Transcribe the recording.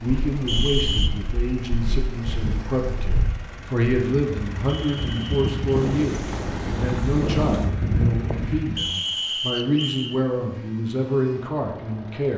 weakened and wasted with age and sickness and decrepitude. For he had lived 180 years, and had no child to male or female, by reason whereof he was ever in cart and care.